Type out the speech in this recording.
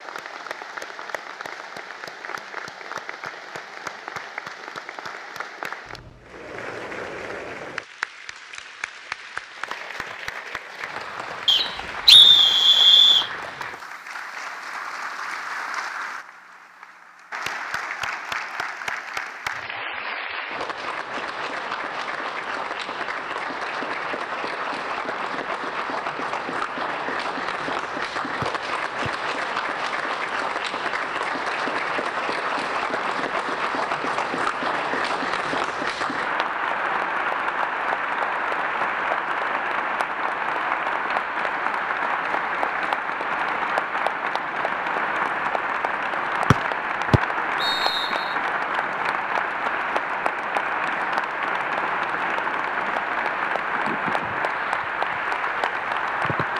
(no speech)